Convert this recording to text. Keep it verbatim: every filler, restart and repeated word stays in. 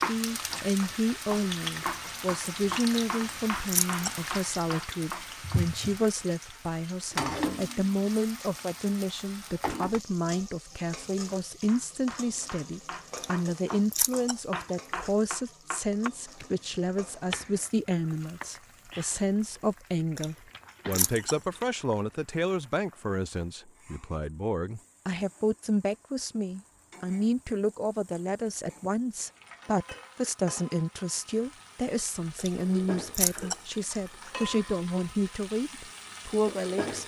He and he only was the visionary companion of her solitude when she was left by herself. At the moment of recognition, the troubled mind of Catherine was instantly steadied under the influence of that caused sense which levels us with the animals, the sense of anger. One takes up a fresh loan at the Taylor's Bank, for instance, replied Borg. I have both them back with me. I mean to look over the letters at once. But this doesn't interest you. There is something in the newspaper, she said, which you don't want me to read. Poor relics,